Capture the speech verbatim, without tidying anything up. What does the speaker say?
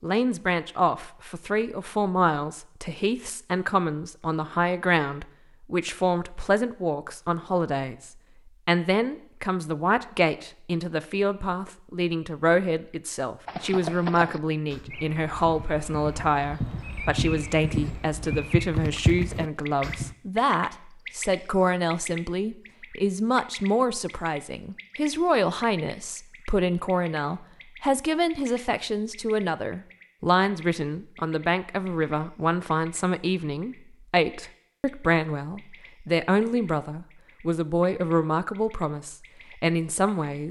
Lanes branch off for three or four miles to heaths and commons on the higher ground, which formed pleasant walks on holidays, and then comes the white gate into the field path leading to Roe Head itself. She was remarkably neat in her whole personal attire, but she was dainty as to the fit of her shoes and gloves. "That," said Coronel simply, "is much more surprising." "His Royal Highness," put in Coronel, "has given his affections to another." Lines written on the bank of a river one fine summer evening. eight. Eric Branwell, their only brother, was a boy of remarkable promise, and in some ways